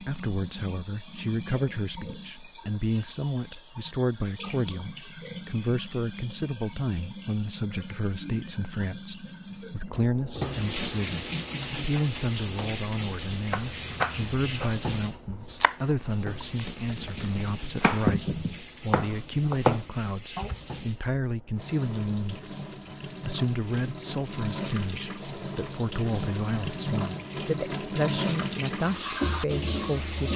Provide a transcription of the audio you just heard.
Afterwards, however, she recovered her speech, and being somewhat restored by a cordial, conversed for a considerable time on the subject of her estates in France, with clearness and precision. Pealing thunder rolled onward, and then, reverbed by the mountains, other thunder seemed to answer from the opposite horizon, while the accumulating clouds, entirely concealing the moon, assumed a red, sulphurous tinge that foretold a violent storm. Cette expression n'attache